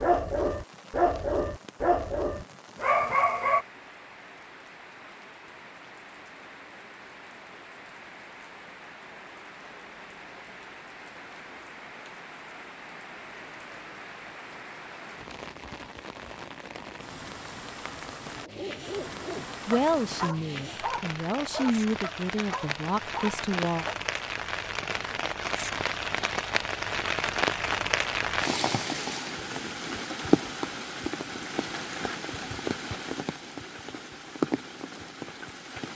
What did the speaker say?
Well she knew, and well she knew the glitter of the rock crystal wall.